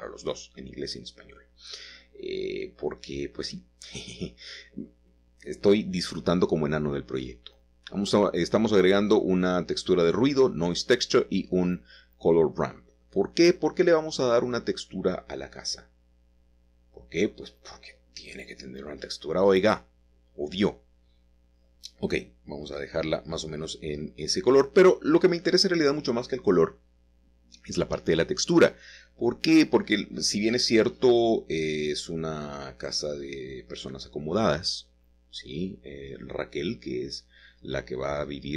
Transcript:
para los dos, en inglés y en español. Porque, pues sí, estoy disfrutando como enano del proyecto. Estamos agregando una textura de ruido, noise texture, y un color ramp. ¿Por qué? ¿Por qué le vamos a dar una textura a la casa? ¿Por qué? Pues porque tiene que tener una textura, oiga, obvio. Ok, vamos a dejarla más o menos en ese color, pero lo que me interesa en realidad mucho más que el color es la parte de la textura. ¿Por qué? Porque si bien es cierto, es una casa de personas acomodadas, ¿sí? Raquel, que es la que va a vivir